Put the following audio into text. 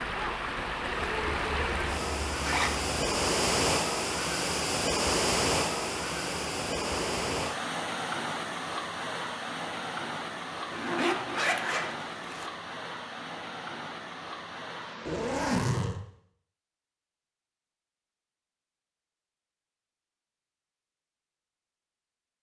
(no speech)